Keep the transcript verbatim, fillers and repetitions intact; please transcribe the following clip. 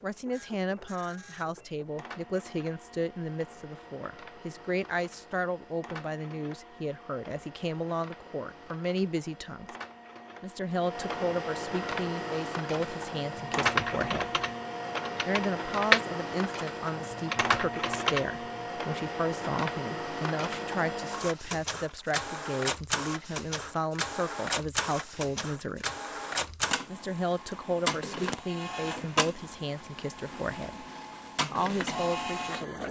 Resting his hand upon the house table, Nicholas Higgins stood in the midst of the floor, his great eyes startled open by the news he had heard as he came along the court from many busy tongues. Mister Hill took hold of her sweet, pleading face in both his hands and kissed her forehead. There had been a pause of an instant on the steep, perfect stair when she first saw him, and now she tried to steal past his abstracted gaze and to leave him in the solemn circle of his household misery. Mister Hill took hold of her sweet, pleading face in both his hands and kissed her forehead. All his fellow creatures alike